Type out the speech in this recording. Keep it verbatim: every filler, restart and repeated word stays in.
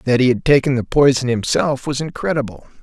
That he had taken the poison himself was incredible.